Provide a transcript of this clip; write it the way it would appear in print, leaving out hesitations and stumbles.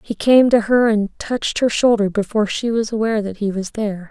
He came to her and touched her shoulder before she was aware that he was there.